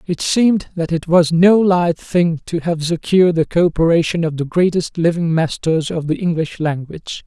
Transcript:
It seemed that it was no light thing to have secured the cooperation of the greatest living masters of the English language.